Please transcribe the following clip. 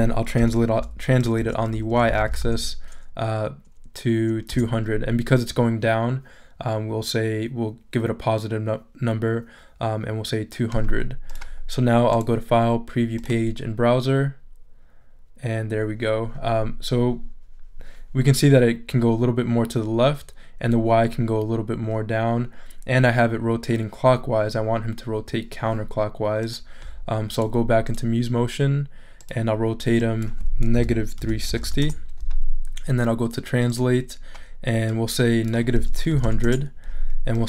and I'll translate it on the y-axis to 200. And because it's going down, we'll give it a positive number, and we'll say 200. So now I'll go to File, Preview Page in Browser, and there we go. So we can see that it can go a little bit more to the left, and the Y can go a little bit more down, and I have it rotating clockwise. I want him to rotate counterclockwise. So I'll go back into Muse Motion, and I'll rotate him -360, and then I'll go to Translate, and we'll say -200, and we'll